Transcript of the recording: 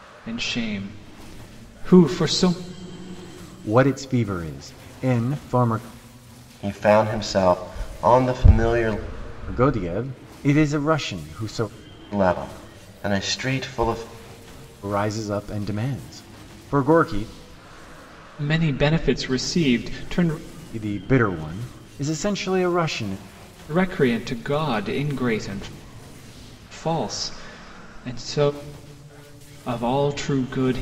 and shame. Who for so... What its fever is. In former... He found himself on the familiar... Godiev. It is a Russian who so... level, and a street full of... rises up and demands. For Gorky... Many benefits received turned... The bitter one is essentially a Russian... recreant to God, ingrate and false, and so of all true good